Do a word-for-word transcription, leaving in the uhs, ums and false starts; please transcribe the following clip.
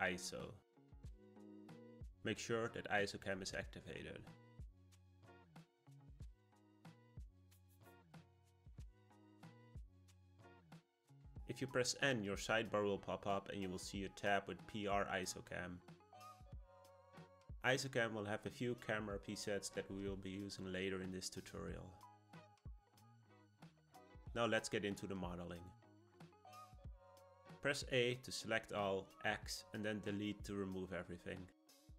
I S O. Make sure that ISOCAM is activated. If you press N, your sidebar will pop up and you will see a tab with P R ISOCAM. ISOCAM will have a few camera presets that we will be using later in this tutorial. Now let's get into the modeling. Press A to select all, X, and then delete to remove everything.